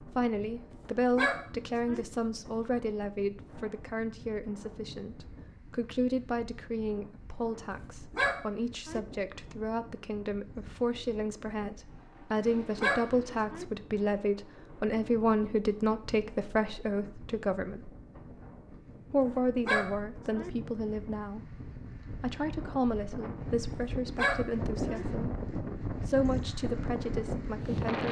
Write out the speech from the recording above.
Finally, the bill, declaring the sums already levied for the current year insufficient, concluded by decreeing a poll tax on each subject throughout the kingdom of 4 shillings per head, adding that a double tax would be levied on everyone who did not take the fresh oath to government. More worthy they were than the people who live now. I try to calm a little this retrospective enthusiasm, so much to the prejudice of my contemporaries.